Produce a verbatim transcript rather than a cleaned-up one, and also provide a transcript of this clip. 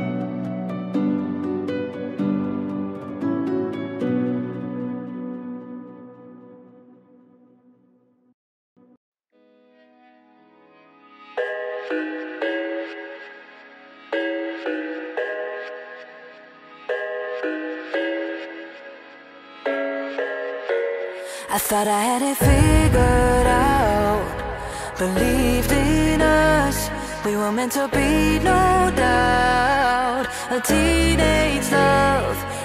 I thought I had it figured out, believed in us, we were meant to be, no doubt. A teenage love